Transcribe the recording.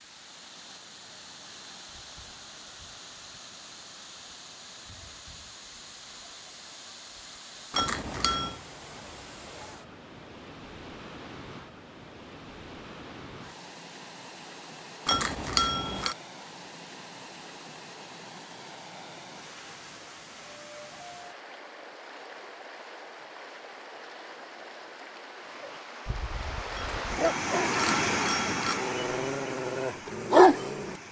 (no speech)